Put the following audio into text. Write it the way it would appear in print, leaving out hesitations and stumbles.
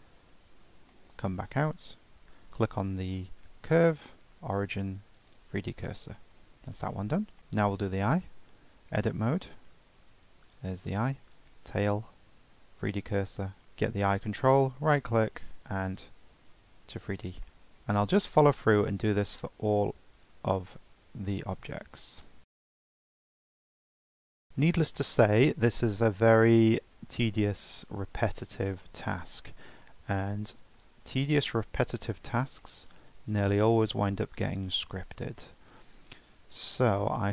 come back out, click on the curve, origin, 3D cursor. That's that one done. Now we'll do the eye. Edit mode. There's the eye. Tail, 3D cursor. Get the eye control, right click, and to 3D. And I'll just follow through and do this for all of the objects. Needless to say, this is a very tedious, repetitive task, and tedious, repetitive tasks nearly always wind up getting scripted. So I